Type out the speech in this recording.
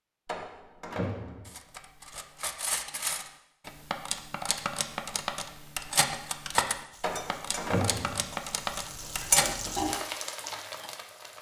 (no speech)